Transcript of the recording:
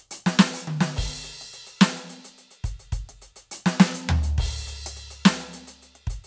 (no speech)